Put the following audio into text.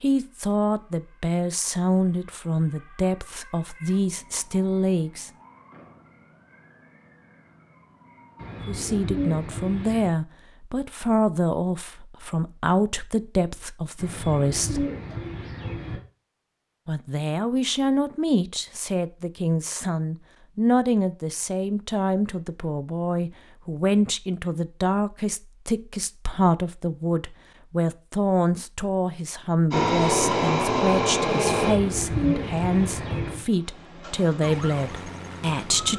He thought the bell sounded from the depths of these still lakes. Proceeded not from there, but farther off, from out the depths of the forest. "But there we shall not meet," said the king's son, nodding at the same time to the poor boy, who went into the darkest, thickest part of the wood, where thorns tore his humble dress and scratched his face and hands and feet till they bled. Add to